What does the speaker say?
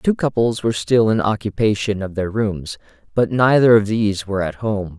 2 couples were still in occupation of their rooms, but neither of these were at home.